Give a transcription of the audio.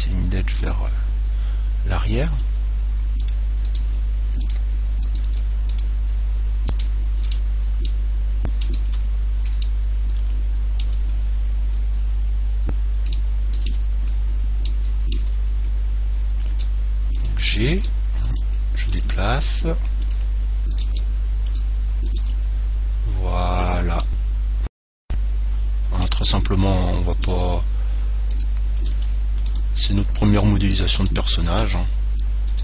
une edge vers l'arrière. G, je déplace. Voilà. Très simplement, on va pas. C'est notre première modélisation de personnage.